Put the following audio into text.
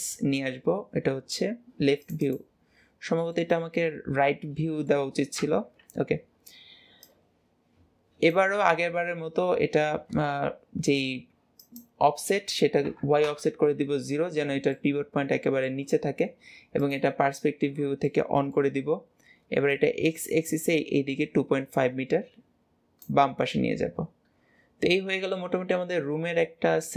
নিয়ে আসবো। এটা হচ্ছে লেফট ভিউ, সম্ভবত এটা আমাকে রাইট ভিউ দেওয়া উচিত ছিল। ওকে, এবারও আগের বারের মতো এটা যেই অফসেট সেটা ওয়াই অফসেট করে দিব 0, যেন এটার পিভট পয়েন্ট একেবারে নিচে থাকে, এবং এটা পার্সপেক্টিভ ভিউ থেকে অন করে দিব। এবার এটা এক্স এক্সিসে এইদিকে 2.5 মিটার বাম পাশে নিয়ে যাব। তো এই হয়ে গেল মোটামুটি আমাদের রুমের একটা